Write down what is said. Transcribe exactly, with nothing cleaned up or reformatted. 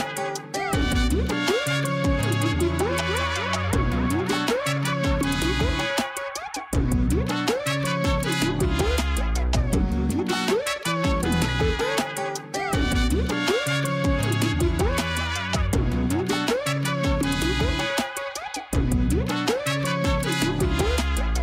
(no speech)